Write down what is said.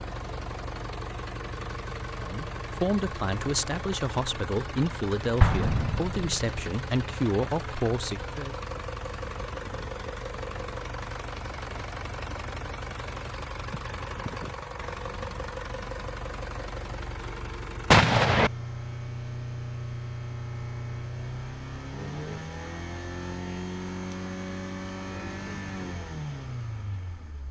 formed a plan to establish a hospital in Philadelphia for the reception and cure of poor sick people.